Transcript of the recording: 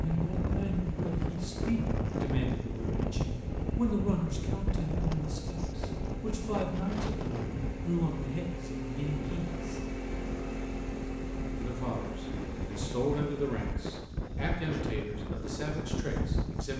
In what land will he speak? demanded the warrior chief. When the runners count to him on the steps, which 5 nights ago grew on the heads of the Yankees. After the fathers had installed into the ranks apt imitators of the savage traits exhibited